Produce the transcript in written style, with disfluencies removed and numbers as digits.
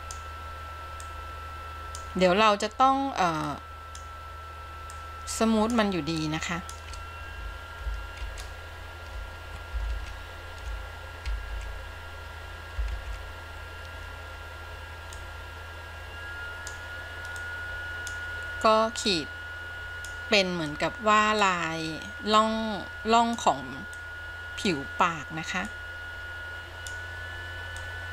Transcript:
เดี๋ยวเราจะต้องสมูทมันอยู่ดีนะคะก็ขีดเป็นเหมือนกับว่าลายล่องของผิวปากนะคะ